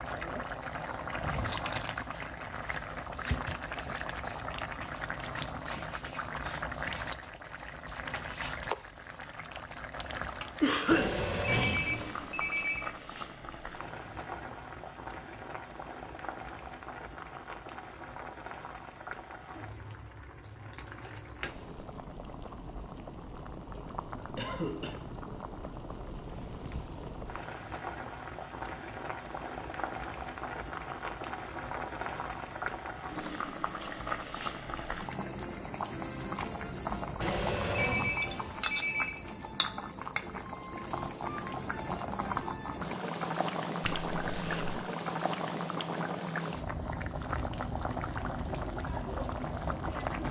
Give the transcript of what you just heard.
(no speech)